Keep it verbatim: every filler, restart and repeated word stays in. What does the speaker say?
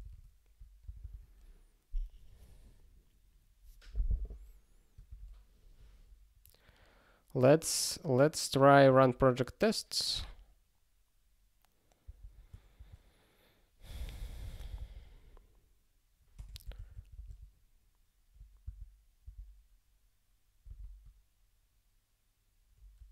Let's let's try run project tests.